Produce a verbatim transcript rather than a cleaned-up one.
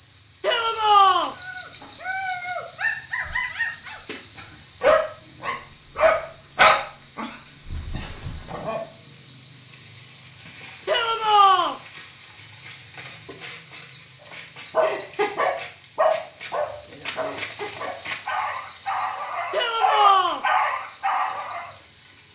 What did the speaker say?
(no speech)